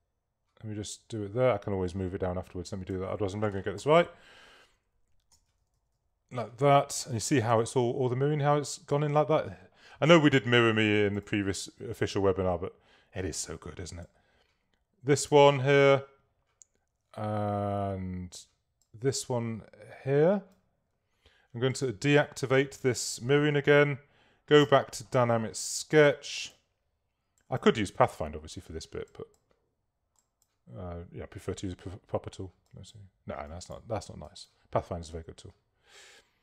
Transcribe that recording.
Let me just do it there. I can always move it down afterwards. Let me do that. Otherwise, I'm never going to get this right. Like that. And you see how it's all the mirroring, how it's gone in like that. I know we did Mirror Me in the previous official webinar, but it is so good, isn't it? This one here. And this one here. I'm going to deactivate this mirroring again. Go back to Dynamic Sketch. I could use Pathfinder obviously for this bit, but yeah, I prefer to use a proper tool. No, that's not nice. Pathfinder is a very good tool.